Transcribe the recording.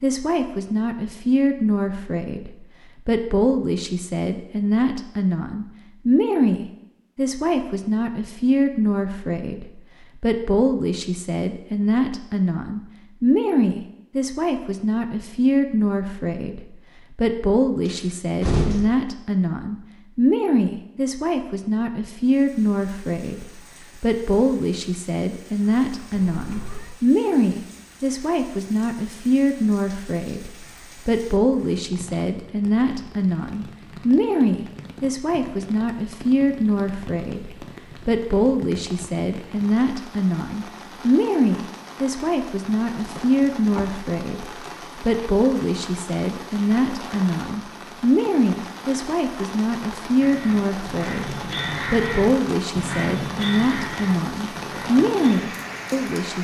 His wife was not afeard nor afraid, but boldly she said, and that anon, Mary! His wife was not afeard nor afraid, but boldly she said, and that anon, Mary! His wife was not afeard nor afraid, but boldly she said, and that anon, Mary! His wife was not afeard nor afraid, but boldly she said, and that anon, Mary! His wife was not afeard nor afraid, but boldly she said, and that anon, Mary! His wife was not afeard nor afraid, but boldly she said, and that anon, Mary! His wife was not afeard nor afraid, but boldly she said, and that anon, Mary! His wife was not afeard nor afraid, but boldly she said, and that anon, Mary! Boldly she